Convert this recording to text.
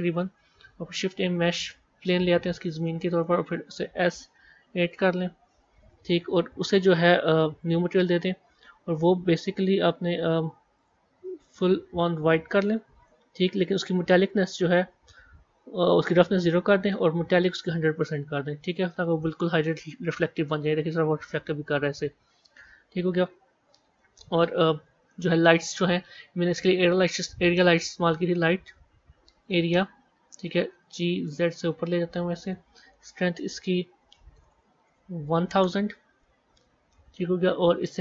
तकरीबन, और फिर शिफ्ट ए मैश प्लेन ले आते हैं इसकी ज़मीन के तौर पर, और फिर उसे S8 कर लें, ठीक, और उसे जो है न्यू मटेरियल दे दें, और वो बेसिकली आपने फुल ऑन वाइट कर लें, ठीक, लेकिन उसकी मेटालिकनेस जो है उसकी रफनेस 0 कर दें और मेटालिक उसकी 100% कर दें, ठीक है, ताकि वो बिल्कुल हाइड्रेट रिफ्लेक्टिव बन जाए। देखिए वो रिफ्लेक्टिव भी कर रहा है ऐसे, ठीक हो गया। और जो है लाइट्स जो है मैंने इसके लिए एरिया लाइट इस्तेमाल की थी, लाइट एरिया, ठीक है, GZ से ऊपर ले जाते हैं वैसे, स्ट्रेंथ इसकी 1000, ठीक हो गया, और इससे